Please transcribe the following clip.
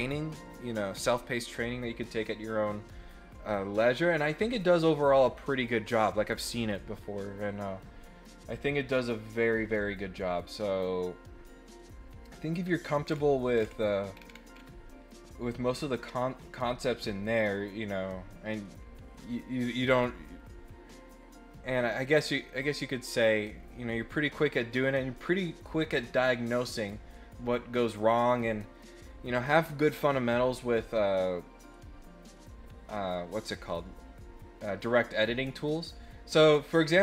training, you know, self-paced training that you could take at your own leisure, and I think it does overall a pretty good job. Like, I've seen it before, and I think it does a very, very good job. So I think if you're comfortable with most of the concepts in there, you know, and you don't, and I guess you could say, you know, you're pretty quick at doing it, and you're pretty quick at diagnosing what goes wrong, and, you know, have good fundamentals with what's it called, direct editing tools. So for example,